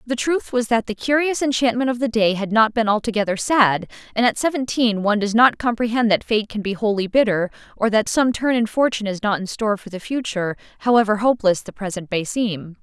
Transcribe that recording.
The truth was that the curious enchantment of the day had not been altogether sad, and at 17 one does not comprehend that fate can be wholly bitter, or that some turn in fortune is not in store for the future, however hopeless the present may seem.